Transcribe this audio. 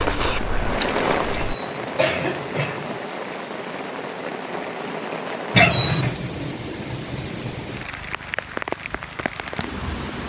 (no speech)